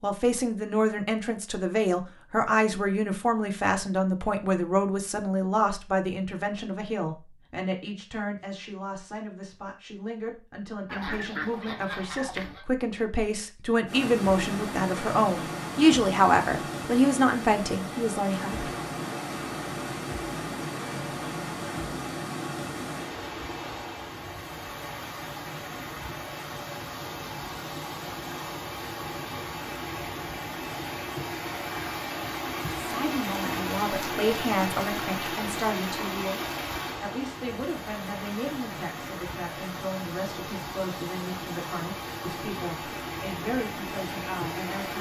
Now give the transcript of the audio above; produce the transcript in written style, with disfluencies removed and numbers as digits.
While facing the northern entrance to the vale, her eyes were uniformly fastened on the point where the road was suddenly lost by the intervention of a hill, and at each turn as she lost sight of the spot she lingered until an impatient movement of her sister quickened her pace to an even motion with that of her own. Usually, however, when he was not inventing, he was learning how. Laid hands on the crank and started to wheel. At least they would have been had they made an attack, said the captain, throwing the rest of his clothes within reach of the colonel, whose people a very complacent eye, and as to